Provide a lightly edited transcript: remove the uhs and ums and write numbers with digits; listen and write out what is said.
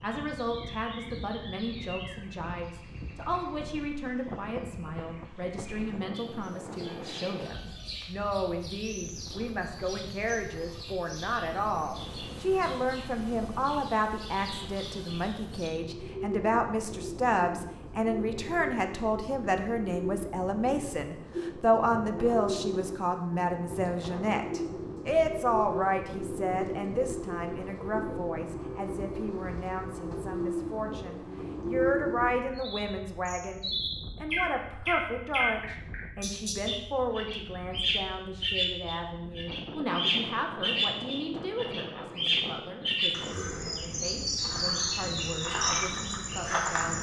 As a result, Tad was the butt of many jokes and jibes, to all of which he returned a quiet smile, registering a mental promise to show them. No, indeed. We must go in carriages, or not at all. She had learned from him all about the accident to the monkey cage and about Mr. Stubbs, and in return had told him that her name was Ella Mason, though on the bill she was called Mademoiselle Jeannette. It's all right, he said, and this time in a gruff voice, as if he were announcing some misfortune. You're to ride in the women's wagon. And what a perfect arch! And she bent forward to glance down the shaded avenue. Well, now that you have her, what do you need to do with her? Asked Mrs. Butler, his face, those parting words of which Mrs. Butler found